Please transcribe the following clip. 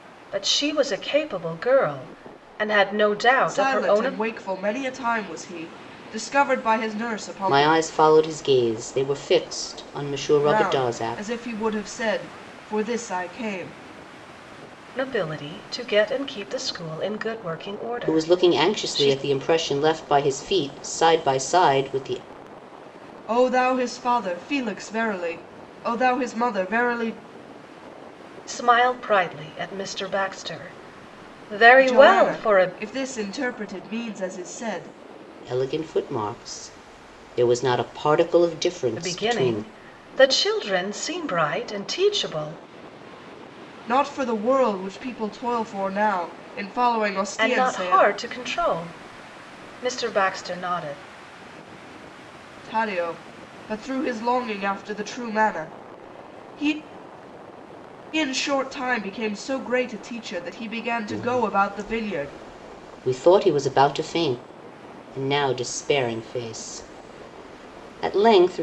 But she was a capable girl, and had no doubt of her own... Silent and wakeful many a time was he, discovered by his nurse upon... My eyes followed his gaze. They were fixed on Monsieur Robert Darzac. As if he would have said, "For this I came." Ability to get and keep the school in good working order. Who was looking anxiously at the impression left by his feet, side by side with the... O thou his father, Felix, verily. O thou his mother, verily... Smiled pridely at Mr. Baxter. Very Joanna, well for a... If this interpreted means as is said... Elegant footmarks. There was not a particle of difference between... The children seem bright and teachable. Not for the world which people toil for now, in following austere and not hard to control. Mr. Baxter nodded. Taddeo, but through his longing after the true manna, he in short time became so great a teacher that he began to go about the vineyard. We thought he was about to faint, and now despairing face. At length